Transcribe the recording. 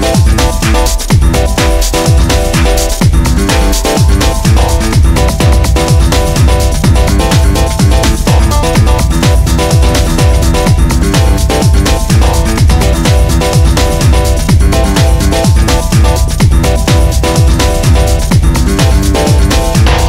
(no speech)